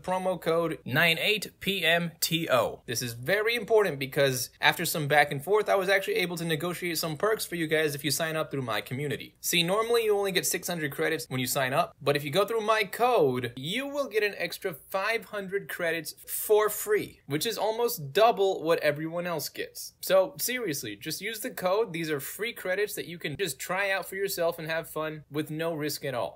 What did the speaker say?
promo code 98PMTO. This is very important because after some back and forth, I was actually able to negotiate some perks for you guys if you sign up through my community. See, normally you only get 600 credits when you sign up, but if you go through my code, you will get an extra 500 credits for free, which is almost double what everyone else gets. So seriously, just use the code. These are free credits that you can just try out for yourself and have fun with no risk at all.